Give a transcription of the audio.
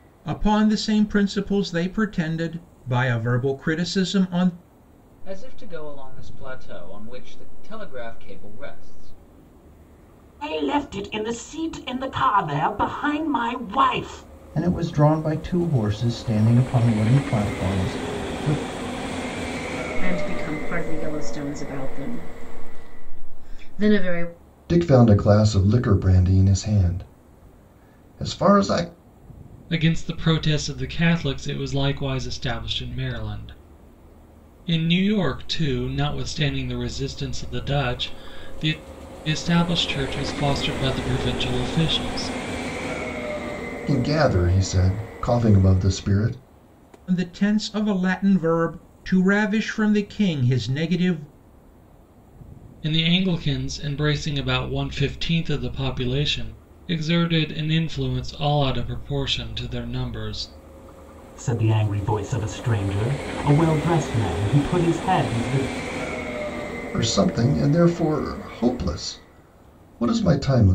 Upon the same principles they pretended, by a verbal criticism on... As if to go along this plateau on which the telegraph cable rests. I left it in the seat in the car there behind my wife. And it was drawn by 2 horses standing upon wooden platforms with... and become part of the Yellowstones about them. Then a very... Dick found a glass of liquor brandy in his hand. As far as I... Against the protests of the Catholics, it was likewise established in Maryland. In New York, too, notwithstanding the resistance of the Dutch, the established church was fostered by the provincial officials. "In gather," he said, coughing above the spirit. The tense of a Latin verb, to ravish from the king his negative. And the Anglicans, embracing about 1/15 of the population, exerted an influence all out of proportion to their numbers. Said the angry voice of a stranger, a well-dressed man who put his head into the... or something, and therefore hopeless. What is my time